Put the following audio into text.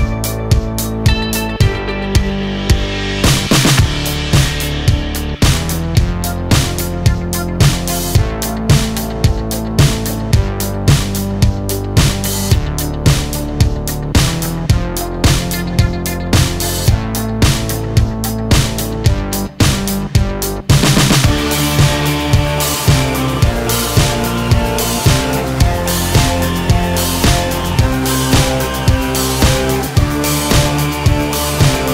(no speech)